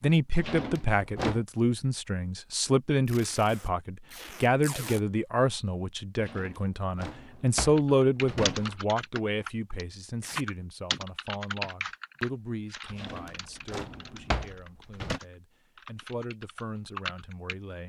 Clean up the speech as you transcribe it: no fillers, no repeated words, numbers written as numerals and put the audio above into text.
Then he picked up the packet with its loosened strings, slipped it into his side pocket, gathered together the arsenal which had decorated Quintana, and so loaded with weapons, walked away a few paces and seated himself on a fallen log. A little breeze came by and stirred the bushy hair on Clune's head, and fluttered the ferns around him where he lay.